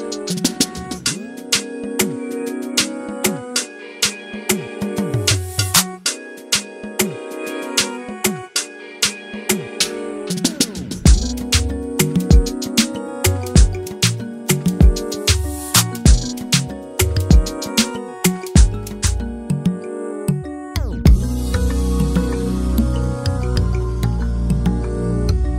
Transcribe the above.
(no speech)